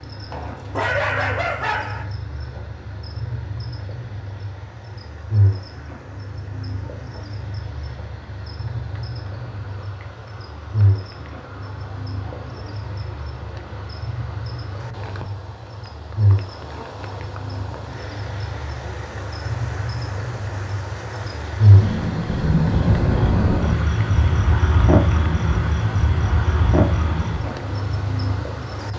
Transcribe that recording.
(no speech)